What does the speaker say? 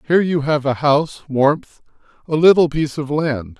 Here you have a house, warmth, a little piece of land.